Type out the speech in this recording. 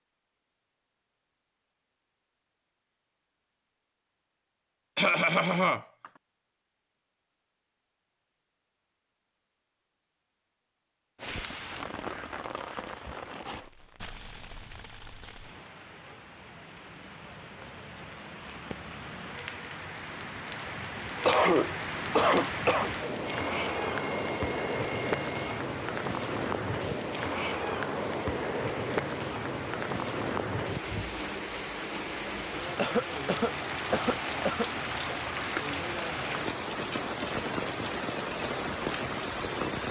(no speech)